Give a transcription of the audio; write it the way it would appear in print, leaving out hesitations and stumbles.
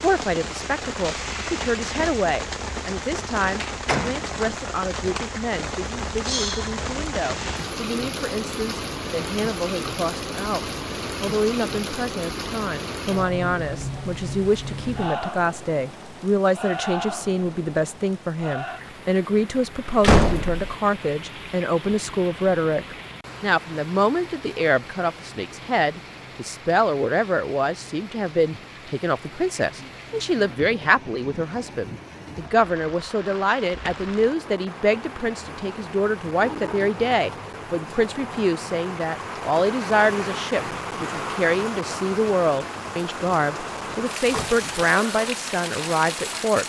Horrified at the spectacle, he turned his head away, and at this time, his glance rested on a group of men busily beneath the window. He believed, for instance, that Hannibal had crossed the Alps, although he had not been present at the time. Romanianus, much as he wished to keep him at Tagaste, realized that a change of scene would be the best thing for him, and agreed to his proposal to return to Carthage and open a school of rhetoric. Now, from the moment that the Arab cut off the snake's head, the spell, or whatever it was, seemed to have been taken off the princess, and she lived very happily with her husband. The governor was so delighted at the news that he begged the prince to take his daughter to wife that very day, but the prince refused, saying that all he desired was a ship which would carry him to see the world. Strange garb, with a face burnt brown by the sun, arrived at court.